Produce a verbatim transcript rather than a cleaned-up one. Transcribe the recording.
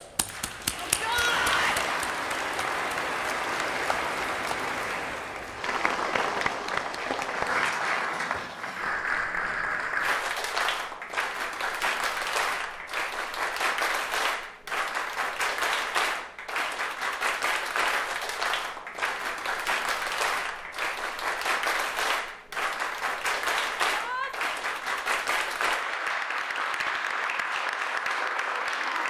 (no speech)